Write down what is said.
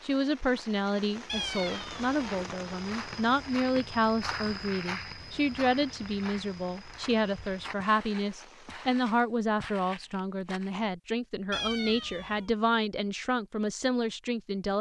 She was a personality, a soul, not a vulgar woman, not merely callous or greedy. She dreaded to be miserable. She had a thirst for happiness, and the heart was after all stronger than the head. Strength in her own nature had divined and shrunk from a similar strength in